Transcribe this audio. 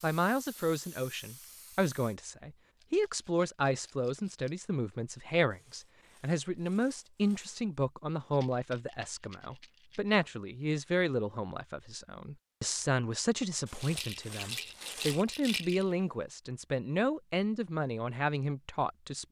By miles of frozen ocean, I was going to say, he explores ice floes and studies the movements of herrings, and has written a most interesting book on the home life of the Eskimo. But naturally, he has very little home life of his own. His son was such a disappointment to them. They wanted him to be a linguist and spent no end of money on having him taught to speak